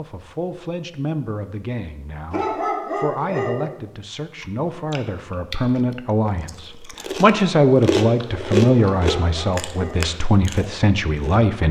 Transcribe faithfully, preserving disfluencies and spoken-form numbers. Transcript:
a full-fledged member of the gang now, for I have elected to search no farther for a permanent alliance. Much as I would have liked to familiarize myself with this twenty-fifth century life in